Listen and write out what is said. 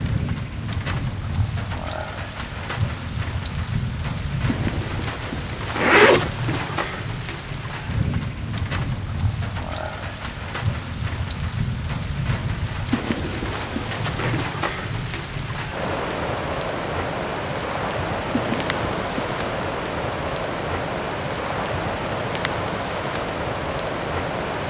(no speech)